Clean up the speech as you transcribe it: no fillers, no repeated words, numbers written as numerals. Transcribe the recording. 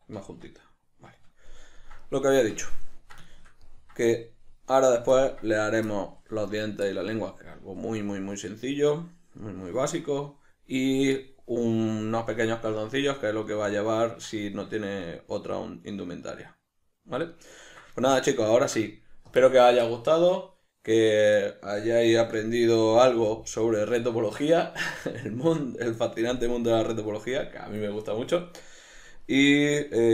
más juntita. Vale. Lo que había dicho. Que ahora después le haremos los dientes y la lengua, que es algo muy sencillo, muy básico. Y unos pequeños calzoncillos, que es lo que va a llevar si no tiene otra indumentaria. ¿Vale? Pues nada, chicos, ahora sí. Espero que os haya gustado, que hayáis aprendido algo sobre retopología, el fascinante mundo de la retopología, que a mí me gusta mucho. Y